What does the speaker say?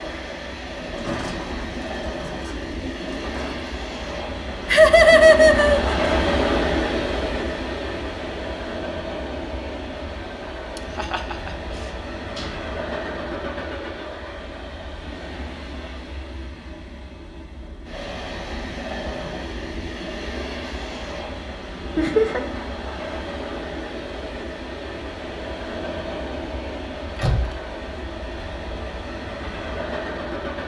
(no speech)